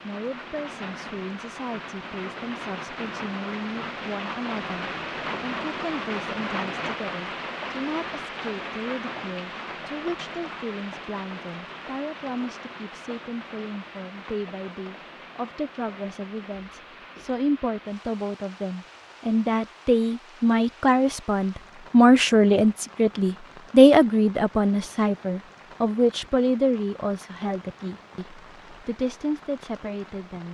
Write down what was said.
Married persons who in society place themselves continually near one another and who converse and dance together do not escape the ridicule to which their feelings blind them. Tara promised to keep Satan fully informed day by day of the progress of events so important to both of them, and that they might correspond more surely and secretly. They agreed upon a cipher, of which Polidori also held the key. The distance that separated them